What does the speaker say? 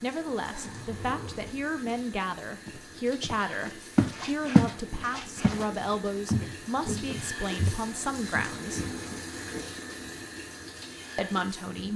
Nevertheless, the fact that here men gather, here chatter, here love to pass and rub elbows must be explained upon some grounds. Said Montoni.